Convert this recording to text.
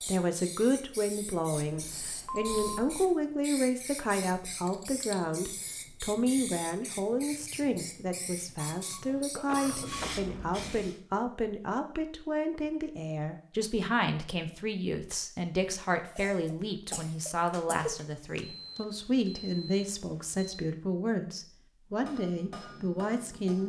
There was a good wind blowing, and when Uncle Wiggily raised the kite up off the ground, Tommy ran holding a string that was fast to the kite, and up and up and up it went in the air. Just behind came 3 youths, and Dick's heart fairly leaped when he saw the last of the 3. So sweet, and they spoke such beautiful words. One day, the wise king